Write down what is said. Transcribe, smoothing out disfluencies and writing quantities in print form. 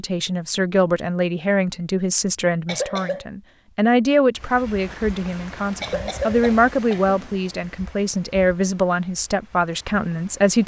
invitation of Sir Gilbert and Lady Harrington to his sister and Miss Torrington, an idea which probably occurred to him in consequence of the remarkably well pleased and complacent air visible on his stepfather's countenance as he